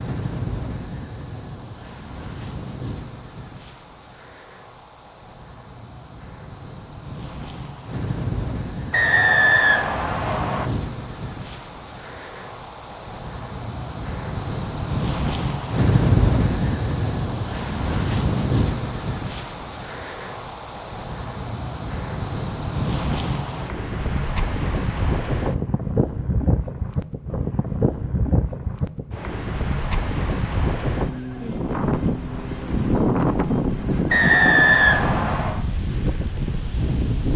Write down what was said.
(no speech)